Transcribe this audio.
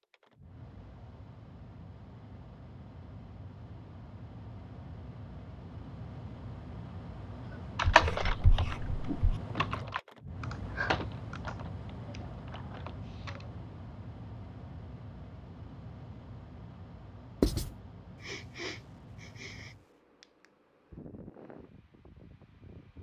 (no speech)